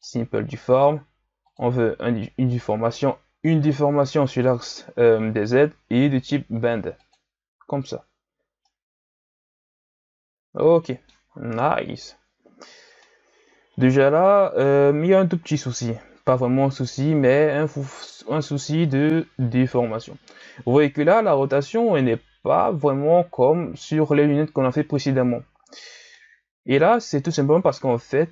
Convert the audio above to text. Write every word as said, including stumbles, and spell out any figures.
simple deform. On veut un, une déformation, une déformation sur l'axe euh, des Z et de type bend, comme ça. Ok, nice. Déjà là, euh, il y a un tout petit souci. Pas vraiment un souci, mais un, un souci de déformation. Vous voyez que là, la rotation n'est pas vraiment comme sur les lunettes qu'on a fait précédemment. Et là, c'est tout simplement parce qu'en fait,